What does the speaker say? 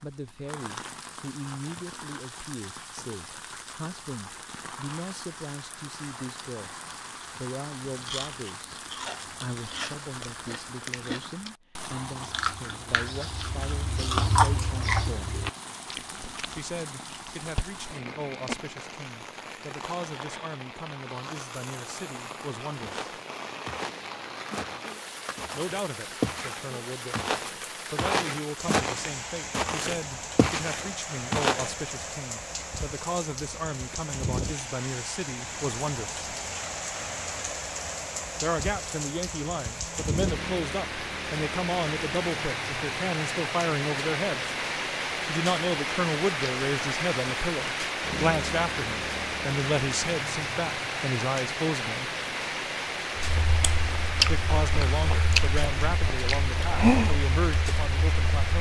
But the fairy, who immediately appeared, said, "Husband, be not surprised to see this girl. They are your brothers." I was troubled at this declaration, and asked her by what power they were so transformed. She said, "It hath reached me, O auspicious king, that the cause of this army coming upon Isbanir city was wondrous." "No doubt of it," said Colonel Woodville, "for likely he will come to the same fate." He said, "It hath reached me, O auspicious king, that the cause of this army coming upon Isbanir city was wondrous. There are gaps in the Yankee lines, but the men have closed up, and they come on with a double quick with their cannons still firing over their heads." He did not know that Colonel Woodville raised his head on the pillow, glanced after him, and then let his head sink back and his eyes close again. Dick paused no longer, but ran rapidly along the path until he emerged upon the open plateau.